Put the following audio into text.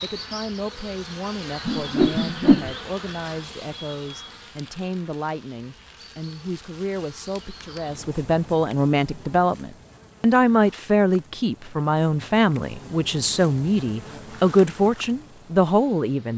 They could find no praise warm enough for the man who had organized the echoes and tamed the lightning, and whose career was so picturesque with eventful and romantic development. And I might fairly keep for my own family, which is so needy, a good fortune, the whole even,